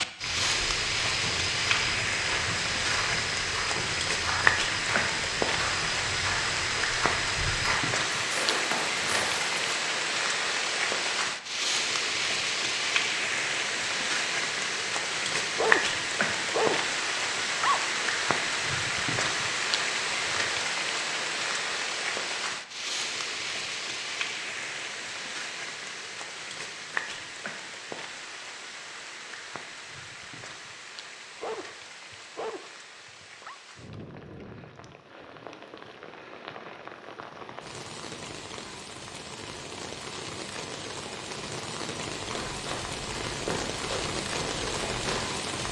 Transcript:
(no speech)